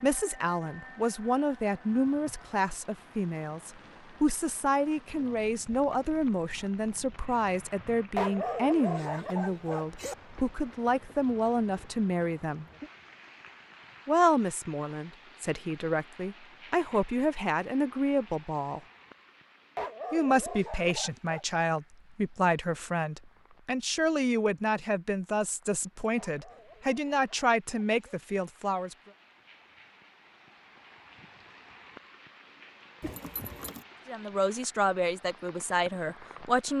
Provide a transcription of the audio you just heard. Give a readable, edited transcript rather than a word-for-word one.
Mrs. Allen was one of that numerous class of females whose society can raise no other emotion than surprise at there being any man in the world who could like them well enough to marry them. "Well, Miss Moreland," said he directly, "I hope you have had an agreeable ball." "You must be patient, my child," replied her friend, "and surely you would not have been thus disappointed had you not tried to make the field flowers grow." On the rosy strawberries that grew beside her, watching